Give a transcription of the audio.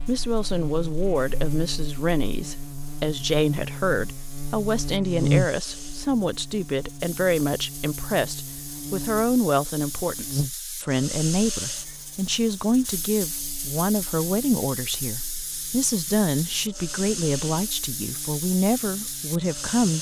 Miss Wilson was ward of Mrs. Rennie's, as Jane had heard, a West Indian heiress, somewhat stupid and very much impressed with her own wealth and importance, friend and neighbor, and she is going to give one of her wedding orders here. Mrs. Dunn should be greatly obliged to you, for we never would have come